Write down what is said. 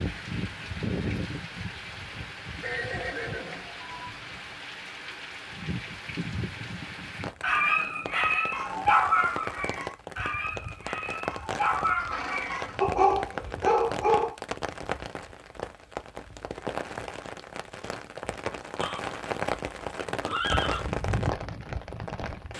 (no speech)